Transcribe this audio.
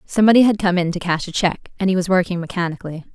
Somebody had come in to cash a check, and he was working mechanically.